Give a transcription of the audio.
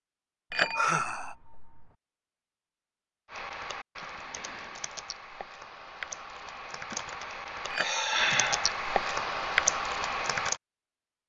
(no speech)